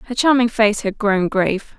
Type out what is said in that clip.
Her charming face had grown grave.